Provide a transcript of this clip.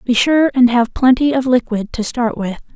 Be sure and have plenty of liquid to start with.